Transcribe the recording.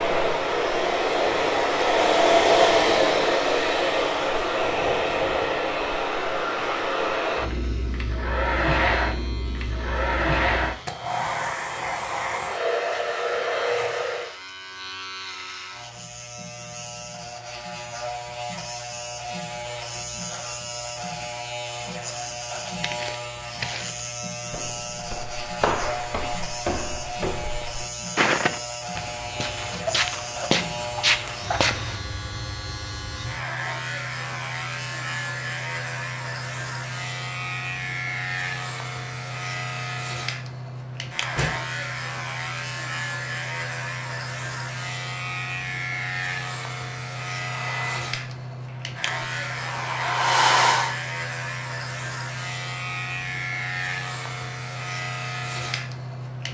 (no speech)